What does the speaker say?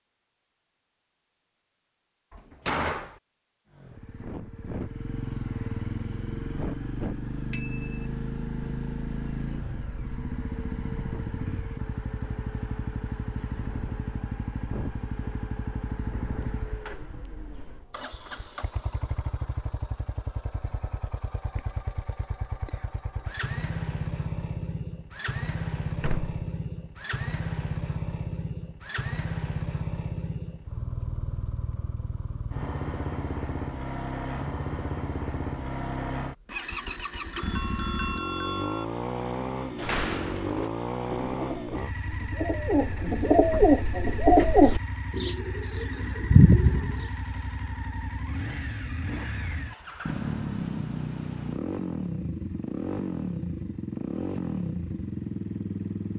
(no speech)